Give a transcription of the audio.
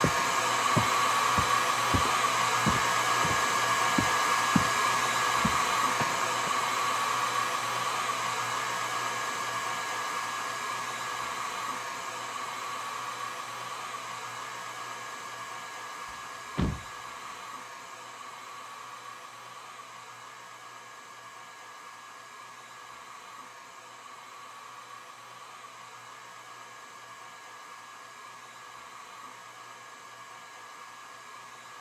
(no speech)